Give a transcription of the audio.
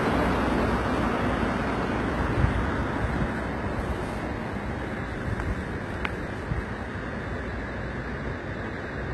(no speech)